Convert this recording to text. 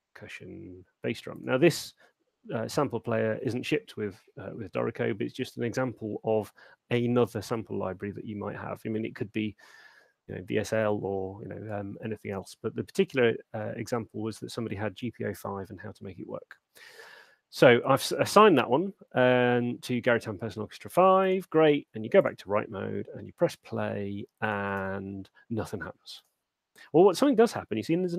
percussion bass drum. Now this sample player isn't shipped with Dorico, but it's just an example of another sample library that you might have. I mean, it could be DSL or anything else, but the particular example was that somebody had GPO5 and how to make it work. So I've assigned that one to Garry Town Personal Orchestra 5. Great. And you go back to write mode and you press play and nothing happens. Well, something does happen. You see, there's